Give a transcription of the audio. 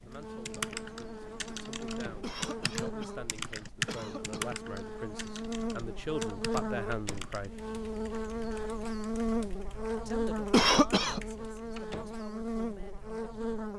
The mantle tumbled down, notwithstanding came to the throne, and at last married the princess, and the children clapped their hands and cried.